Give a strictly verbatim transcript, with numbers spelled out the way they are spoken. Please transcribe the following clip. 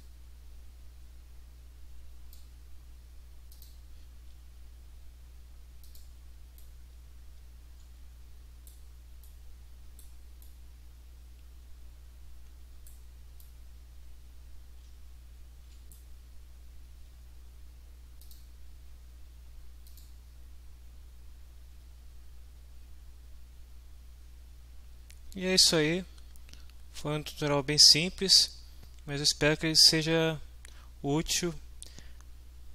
E é isso aí, foi um tutorial bem simples, mas eu espero que ele seja útil